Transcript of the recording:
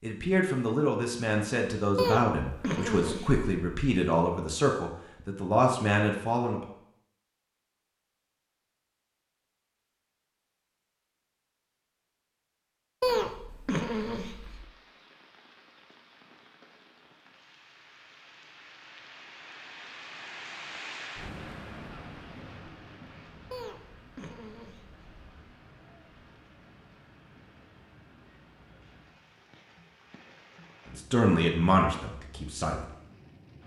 It appeared from the little this man said to those about him, which was quickly repeated all over the circle, that the lost man had fallen sternly admonished them to keep silent.